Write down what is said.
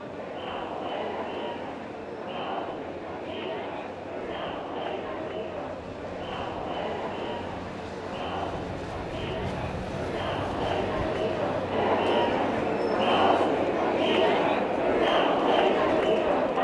(no speech)